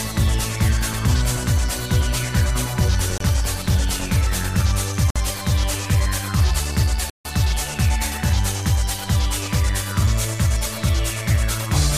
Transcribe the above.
(no speech)